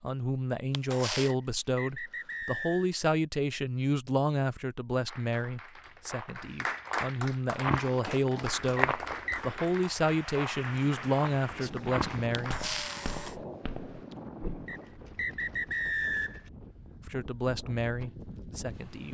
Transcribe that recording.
on whom the angel hail bestowed, the holy salutation used long after to blessed Mary, second Eve, on whom the angel hail bestowed, the holy salutation used long after to blessed Mary, second Eve.